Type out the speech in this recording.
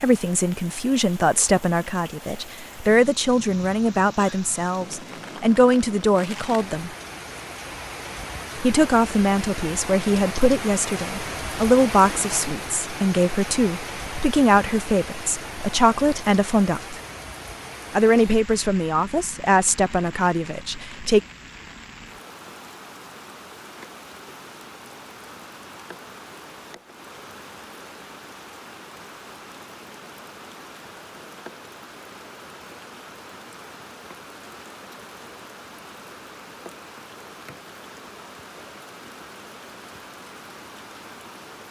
Everything's in confusion, thought Stepan Arkadyevitch. There are the children running about by themselves. And going to the door, he called them. He took off the mantelpiece where he had put it yesterday, a little box of sweets, and gave her 2, picking out her favorites, a chocolate and a fondant. "Are there any papers from the office?" asked Stepan Arkadyevitch.